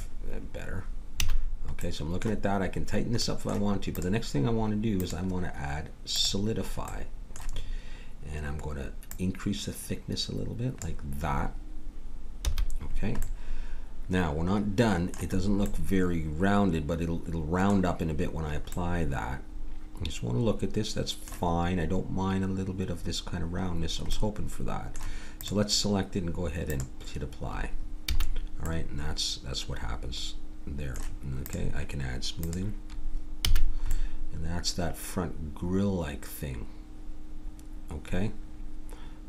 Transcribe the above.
better. Okay, so I'm looking at that. I can tighten this up if I want to, but the next thing I want to do is I want to add solidify. And I'm going to increase the thickness a little bit, like that. Okay. Now, we're not done. It doesn't look very rounded, but it'll round up in a bit when I apply that. I just want to look at this. That's fine. I don't mind a little bit of this kind of roundness. I was hoping for that. So let's select it and go ahead and hit apply. All right, and that's what happens there. Okay, I can add smoothing, and that's that front grill-like thing. Okay,